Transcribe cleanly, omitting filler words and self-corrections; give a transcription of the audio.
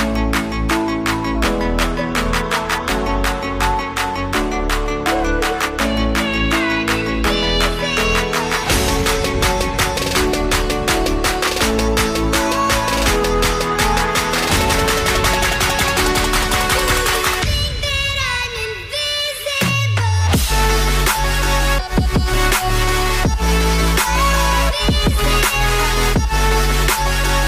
(no speech)